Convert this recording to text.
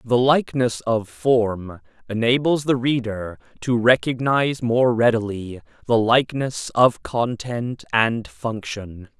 The likeness of form enables the reader to recognize more readily the likeness of content and function.